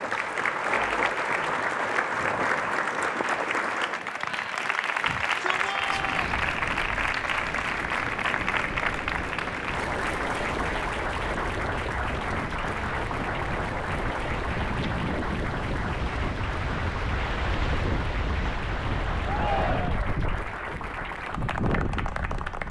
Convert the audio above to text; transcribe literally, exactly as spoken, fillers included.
(no speech)